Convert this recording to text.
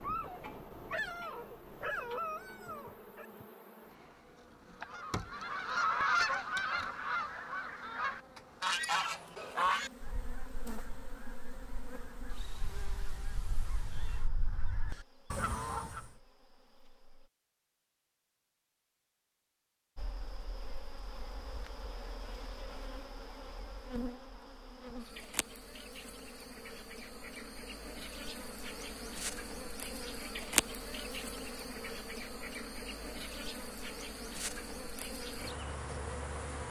(no speech)